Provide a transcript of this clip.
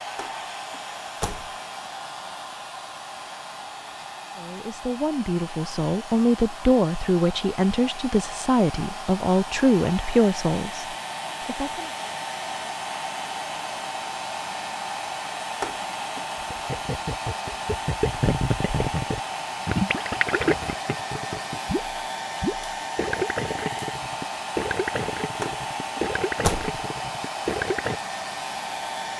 Is the one beautiful soul only the door through which he enters to the society of all true and pure souls.